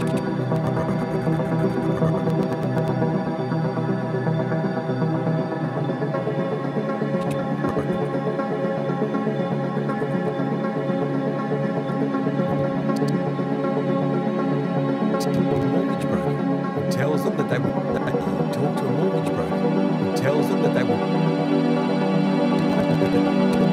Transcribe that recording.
Tells them that they will talk to a mortgage broker. Tells them that they will